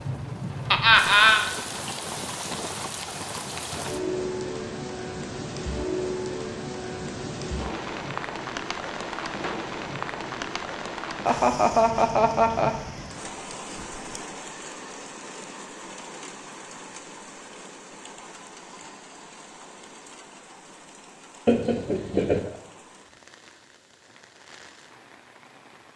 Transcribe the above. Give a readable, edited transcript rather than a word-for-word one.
(no speech)